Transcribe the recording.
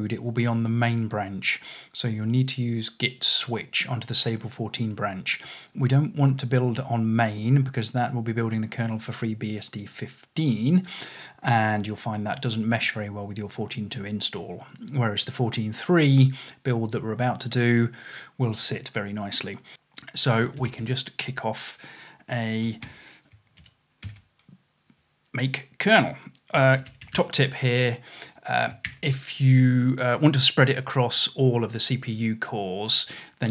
it will be on the main branch, so you'll need to use git switch onto the Sable 14 branch. We don't want to build on main because that will be building the kernel for FreeBSD 15, and you'll find that doesn't mesh very well with your 14.2 install, whereas the 14.3 build that we're about to do will sit very nicely. So we can just kick off a make kernel. Top tip here, if you want to spread it across all of the CPU cores, then